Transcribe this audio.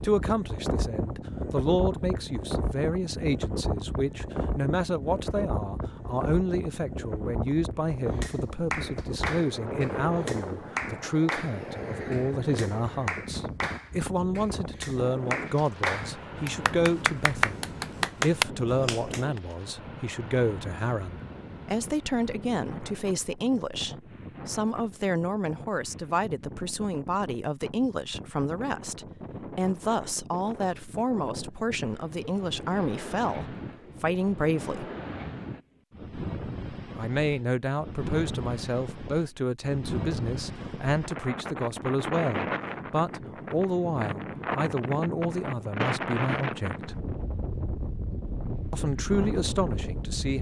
To accomplish this end, the Lord makes use of various agencies which, no matter what they are only effectual when used by him for the purpose of disclosing, in our view, the true character of all that is in our hearts. If one wanted to learn what God was, he should go to Bethel. If to learn what man was, he should go to Haran. As they turned again to face the English, some of their Norman horse divided the pursuing body of the English from the rest, and thus all that foremost portion of the English army fell, fighting bravely. I may, no doubt, propose to myself both to attend to business and to preach the gospel as well, but all the while, either one or the other must be my object. Often truly astonishing to see